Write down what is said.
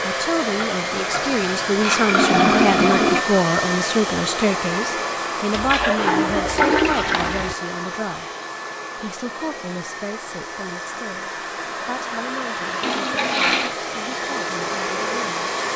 A totem of the experience Louise Armstrong had the night before on the circular staircase in a balcony who had so much of Rosie on the drive. He still thoughtful was very sick the next day. That's how he made him.